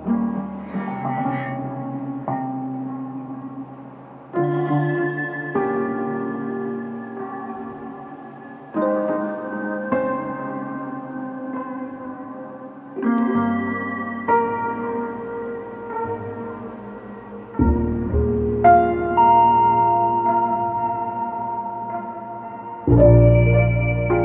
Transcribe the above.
(no speech)